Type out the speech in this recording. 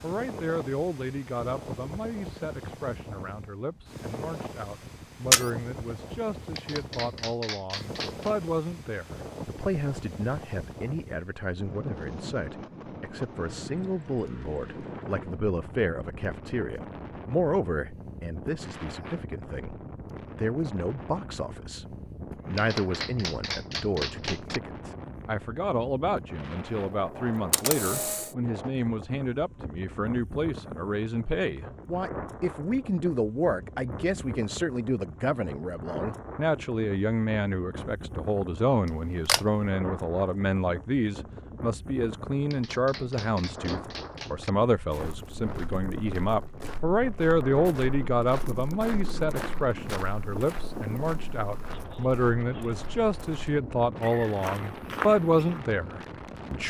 Right there, the old lady got up with a mighty set expression around her lips and marched out, muttering that it was just as she had thought all along. Bud wasn't there. The playhouse did not have any advertising whatever in sight, except for a single bulletin board, like the bill of fare of a cafeteria. Moreover, and this is the significant thing, there was no box office. Neither was anyone at the door to take tickets. I forgot all about Jim until about 3 months later, when his name was handed up to me for a new place and a raise in pay. Why, if we can do the work, I guess we can certainly do the governing, Revlon. Naturally, a young man who expects to hold his own when he is thrown in with a lot of men like these must be as clean and sharp as a houndstooth, or some other fellow's simply going to eat him up. Right there, the old lady got up with a mighty set expression around her lips and marched out, muttering that it was just as she had thought all along. Bud wasn't there.